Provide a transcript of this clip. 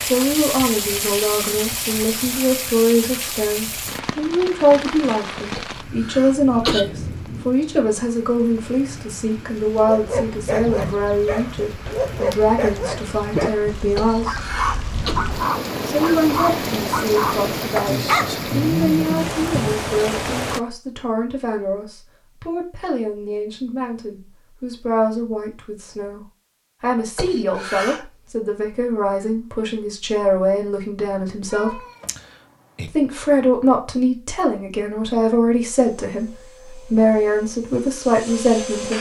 Sonunda ağladığımız olağanı, listen to your stories extend, and we try to be like it, each of us in our place, for each of us has a golden fleece to seek, and the wild sea to sail and rally Egypt, and dragons to find terribly ours. So we went up to the sea across the valley, and then the Alpine across the torrent of Anaros, toward Pelion, the ancient mountain, whose brows are white with snow. "I am a seedy old fellow," said the vicar, rising, pushing his chair away and looking down at himself. "I think Fred ought not to need telling again what I have already said to him," Mary answered with a slight resentment